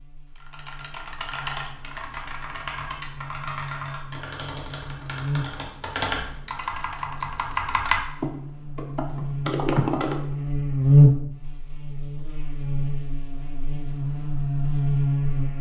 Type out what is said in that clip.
(no speech)